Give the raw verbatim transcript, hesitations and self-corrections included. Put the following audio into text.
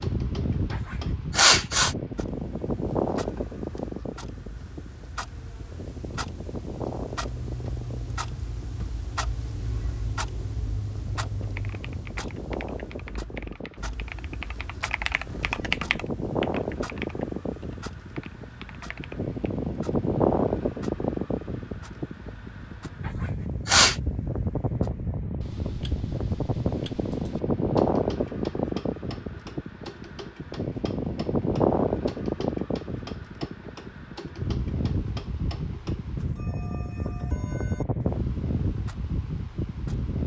(no speech)